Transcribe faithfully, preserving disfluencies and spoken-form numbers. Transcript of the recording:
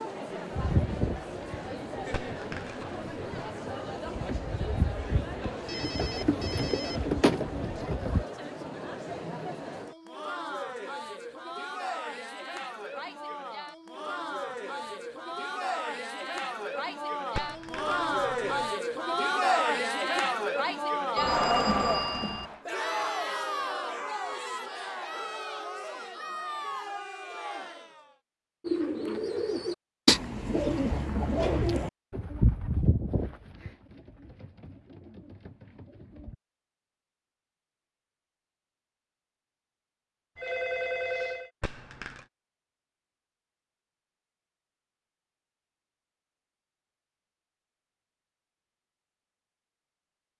(no speech)